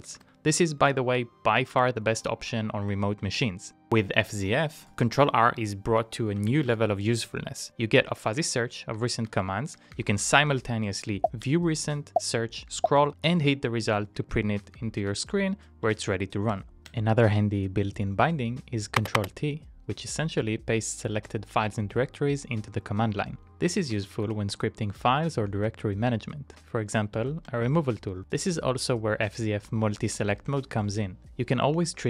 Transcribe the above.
This is, by the way, by far the best option on remote machines. With FZF, Ctrl-R is brought to a new level of usefulness. You get a fuzzy search of recent commands, you can simultaneously view recent, search, scroll, and hit the result to print it into your screen where it's ready to run. Another handy built-in binding is Ctrl-T, which essentially pastes selected files and directories into the command line. This is useful when scripting files or directory management, for example, a removal tool. This is also where FZF multi-select mode comes in. You can always treat